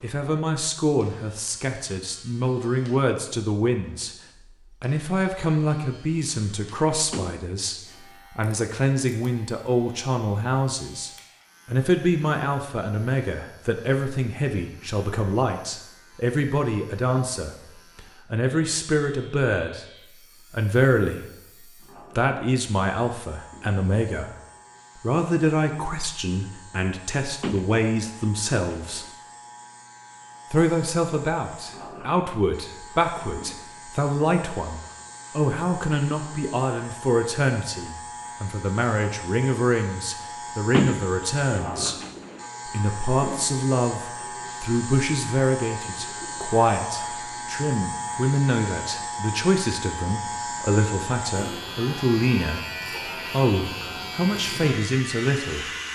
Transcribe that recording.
If ever my scorn hath scattered mouldering words to the winds, and if I have come like a besom to cross spiders, and as a cleansing wind to old charnel houses, and if it be my Alpha and Omega, that everything heavy shall become light, every body a dancer, and every spirit a bird, and verily, that is my Alpha and Omega. Rather did I question and test the ways themselves. Throw thyself about, outward, backward, thou light one. Oh, how can I not be ardent for eternity, and for the marriage ring of rings, the ring of the returns? In the paths of love, through bushes variegated, quiet, trim, women know that, the choicest of them, a little fatter, a little leaner. Oh, how much fate is in so little!